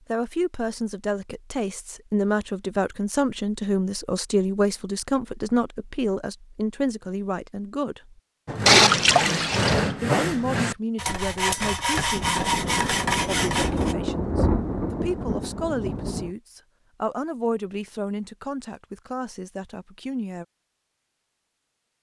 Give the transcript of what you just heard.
There are few persons of delicate tastes in the matter of devout consumption to whom this austerely wasteful discomfort does not appeal as intrinsically right and good. In any modern community where there is no precinct of these occupations, the people of scholarly pursuits are unavoidably thrown into contact with classes that are pecuniary.